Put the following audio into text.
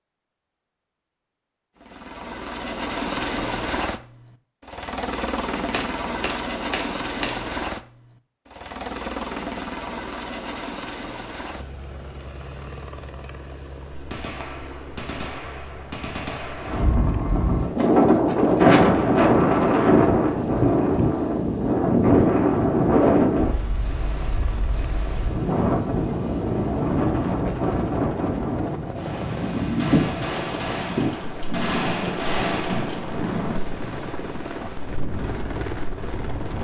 (no speech)